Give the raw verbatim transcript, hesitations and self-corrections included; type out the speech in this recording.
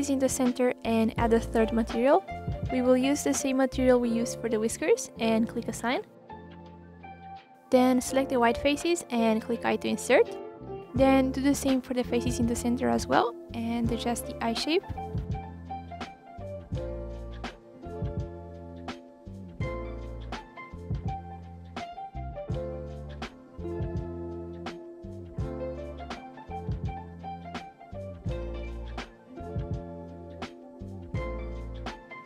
in the center and add a third material. We will use the same material we used for the whiskers and click Assign. Then select the white faces and click I to insert. Then do the same for the faces in the center as well and adjust the eye shape.